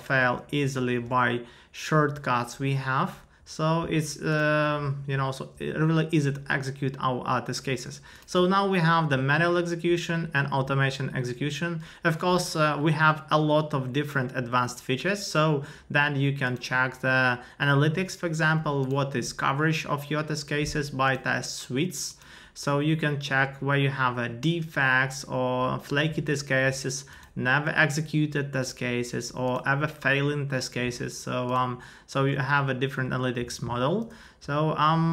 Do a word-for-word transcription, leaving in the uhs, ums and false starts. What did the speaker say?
file easily by shortcuts we have. So it's um, you know, so really easy to execute our uh, test cases. So now we have the manual execution and automation execution. Of course, uh, we have a lot of different advanced features. So then you can check the analytics, for example, what is coverage of your test cases by test suites. So you can check where you have a defects or flaky test cases, never executed test cases, or ever failing test cases. So um, so you have a different analytics model. So um.